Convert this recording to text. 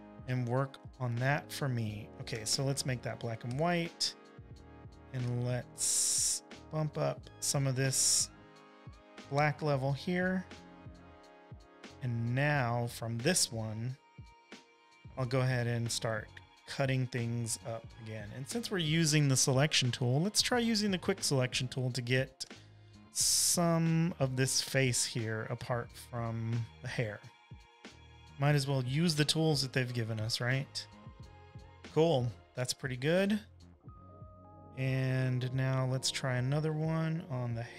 and work on that for me. Okay, so let's make that black and white, and let's bump up some of this black level here. And now from this one, I'll go ahead and start cutting things up again. And since we're using the selection tool, let's try using the quick selection tool to get some of this face here apart from the hair. Might as well use the tools that they've given us, right? Cool, that's pretty good. And now let's try another one on the